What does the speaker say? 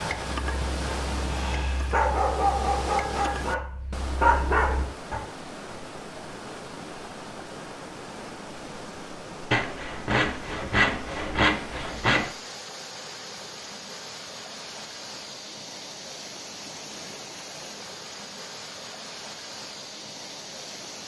(no speech)